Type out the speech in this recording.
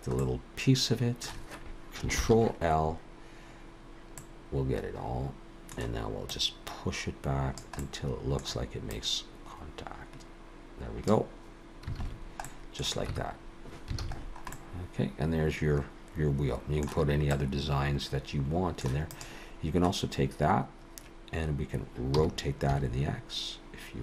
the little piece of it. Control L. We'll get it all. And now we'll just push it back until it looks like it makes contact. There we go. Just like that. Okay, and there's your wheel. You can put any other designs that you want in there. You can also take that and we can rotate that in the X if you